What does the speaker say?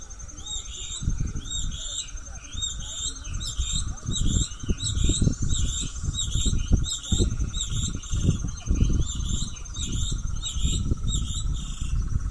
(no speech)